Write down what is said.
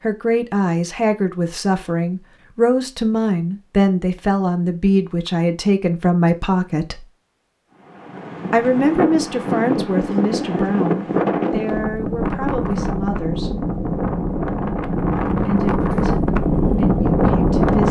Her great eyes, haggard with suffering, rose to mine. Then they fell on the bead which I had taken from my pocket. "I remember Mr. Farnsworth and Mr. Brown. There were probably some others." "And in prison? And you came to visit